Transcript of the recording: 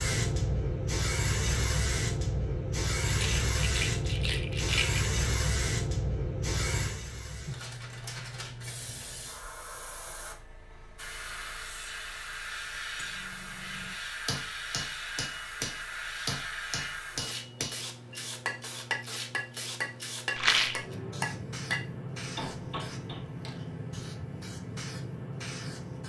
(no speech)